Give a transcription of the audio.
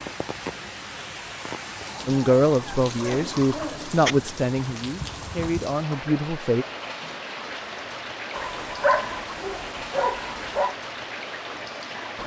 A young girl of 12 years who, notwithstanding her youth, carried on her beautiful faith.